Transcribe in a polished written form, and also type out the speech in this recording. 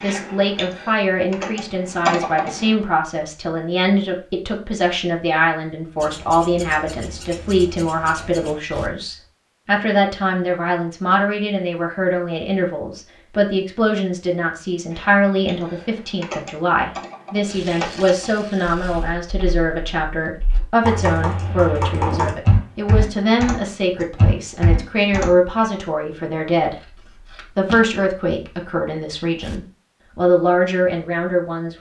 this lake of fire increased in size by the same process till in the end it took possession of the island and forced all the inhabitants to flee to more hospitable shores. After that time their violence moderated and they were heard only at intervals, but the explosions did not cease entirely until the 15th of July. This event was so phenomenal as to deserve a chapter of its own, for which we reserve it. It was to them a sacred place, and its crater a repository for their dead. The first earthquake occurred in this region, while the larger and rounder ones